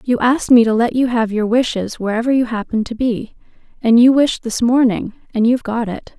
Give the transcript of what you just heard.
You asked me to let you have your wishes wherever you happen to be, and you wished this morning, and you've got it.